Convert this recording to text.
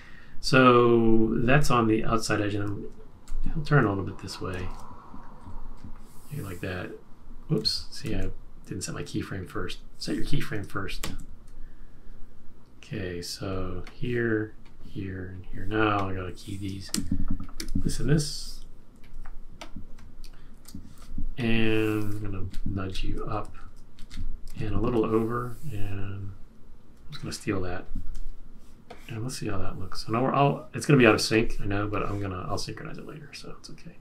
So that's on the outside edge, and he'll turn a little bit this way. Maybe like that. Oops, see, I didn't set my keyframe first. Set your keyframe first. Okay, so here, here, and here. Now I gotta key these. This and this. And I'm gonna nudge you up and a little over, and I'm just gonna steal that. And let's see how that looks. So now it's gonna be out of sync, I know, but I'll synchronize it later, so it's okay.